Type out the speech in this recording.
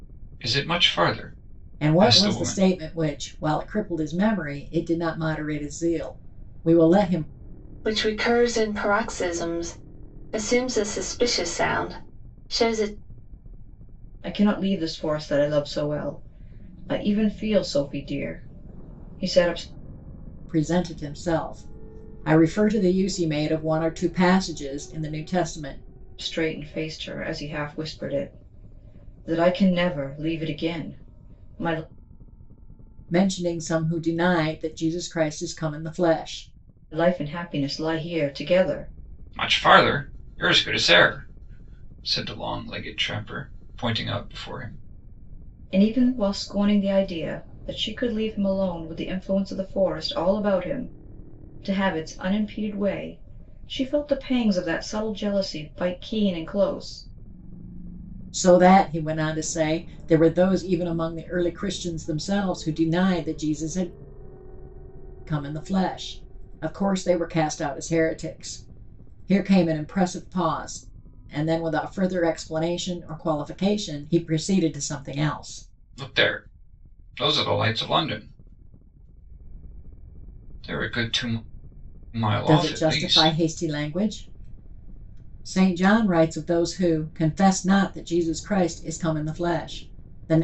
Is it much farther? And what was the statement which, while it crippled his memory, it did not moderate his zeal? We will let him... Which recurs in paroxysms, assumes a suspicious sound, shows it... I cannot leave this forest that I love so well. I even feel, Sophie dear. He sat up... Presented himself. I refer to the use he made of 1 or 2 passages in the New Testament. Straight and faced her as he half whispered it. That I can never leave it again. Mentioning some who denied that Jesus Christ is come in the flesh. Life and happiness lie here together. Much farther. You're as good as ever, said the long-legged tramper, pointing out before him. And even while scorning the idea that she could leave him alone with the influence of the forest all about him, to have its unimpeded way, she felt the pangs of that subtle jealousy bite keen and close. So that, he went on to say, there were those even among the early Christians themselves who denied that Jesus had come in the flesh. Of course they were cast out as heretics. Here came an impressive pause, and then without further explanation or qualification, he proceeded to something else. Look there. Those are the lights of London. They're a good 2 miles off at least. Does it justify hasty language? St. John writes of those who confess not that Jesus Christ is come in the flesh.